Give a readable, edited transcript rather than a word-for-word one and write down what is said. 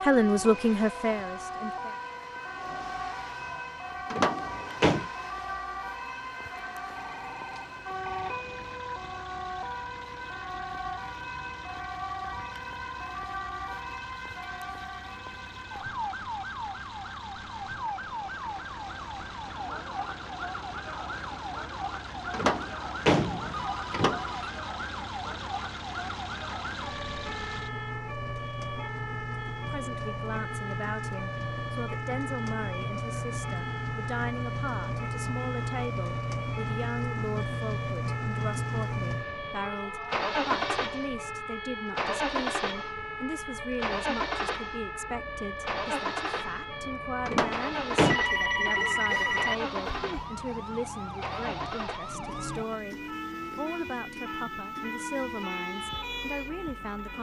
Helen was looking her fairest and glancing about him, saw that Denzil Murray and his sister were dining apart at a smaller table with young Lord Falkwood and Ross Portney, barrelled, but at least they did not displease him, and this was really as much as could be expected. "Is that a fact?" inquired a man who was seated at the other side of the table, and who had listened with great interest to the story. "All about her papa and the silver mines, and I really found the